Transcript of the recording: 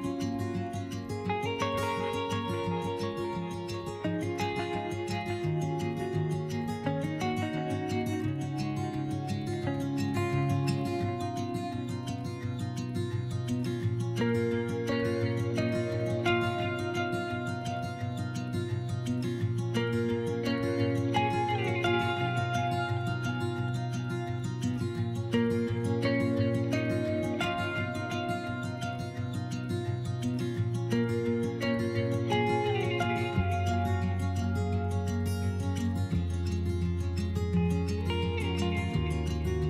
(no speech)